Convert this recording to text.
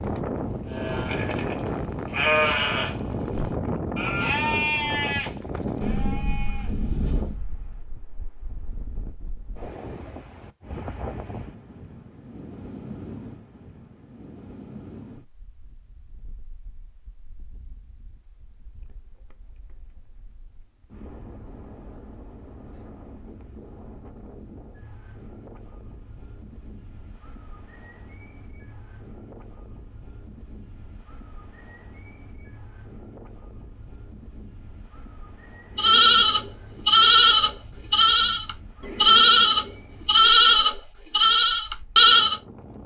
(no speech)